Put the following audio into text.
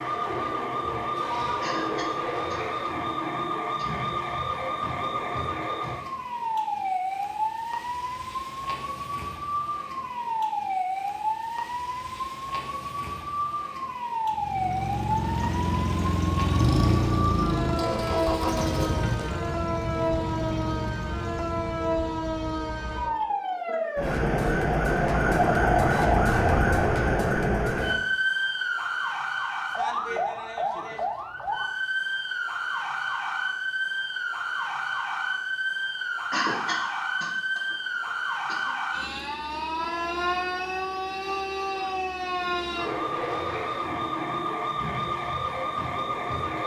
(no speech)